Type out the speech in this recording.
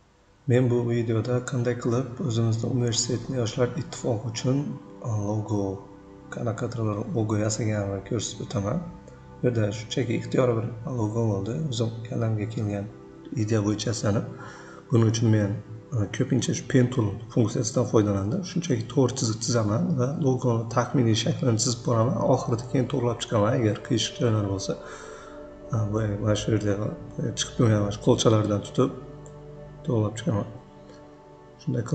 Men bu videoda qanday qilib o'zimizning universitetni yoshlar ittifoqi uchun logo, qanaqadir bir logo yasaganimni ko'rsatib o'taman. Bu yerda shunchaki ixtiyoriy bir logo bo'ldi. O'zim kallamga kelgan ideya bo'yicha yasanib. Buning uchun men ko'pincha shu pen tool funksiyasidan foydalandim. Shunchaki to'g'ri chiziq chizaman va logoni taxminiy shaklini chizib boraman. Oxirida keyin to'g'rilab chiqaman agar qiyshiq joylar bo'lsa. Mana shu yerda chiqib turgan qo'lchalardan tutib to'g'rilab chiqaman. Shunday